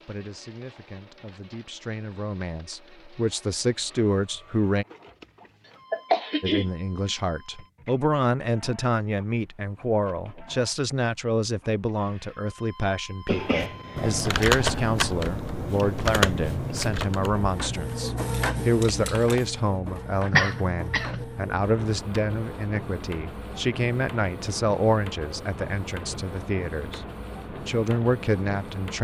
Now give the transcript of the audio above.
but it is significant of the deep strain of romance which the 6 stewards who reigned in the English heart. Oberon and Titania meet and quarrel, just as natural as if they belonged to earthly passion people. His severest counselor, Lord Clarendon, sent him a remonstrance. Here was the earliest home of Eleanor Gwyn, and out of this den of iniquity, she came at night to sell oranges at the entrance to the theaters. Children were kidnapped and